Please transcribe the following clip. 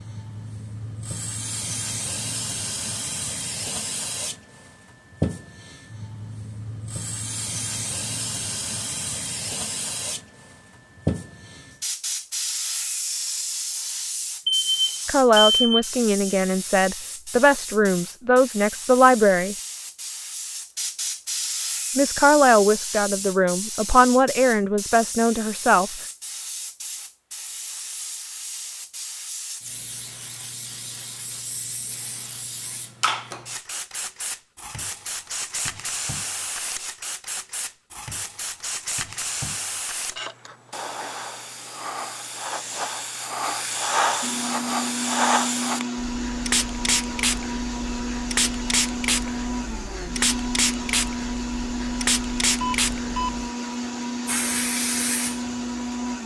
Carlyle came whisking in again and said, "The best rooms, those next the library." Miss Carlyle whisked out of the room, upon what errand was best known to herself.